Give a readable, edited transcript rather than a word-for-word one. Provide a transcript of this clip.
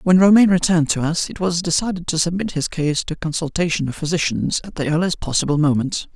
When Romain returned to us, it was decided to submit his case to consultation of physicians at the earliest possible moment.